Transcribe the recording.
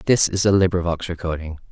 This is a LibriVox recording.